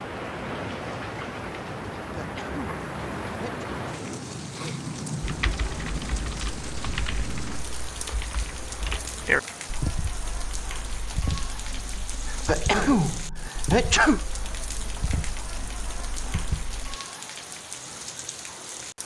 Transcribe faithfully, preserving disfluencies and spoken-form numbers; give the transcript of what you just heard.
Here.